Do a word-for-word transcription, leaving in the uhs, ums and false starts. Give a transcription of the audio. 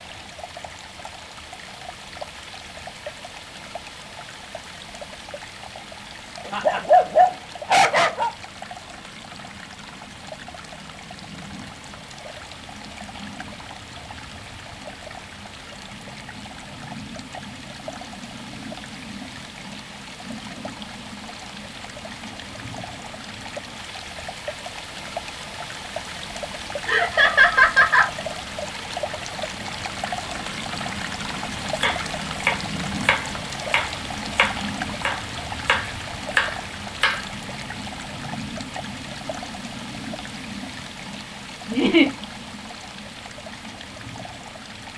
(no speech)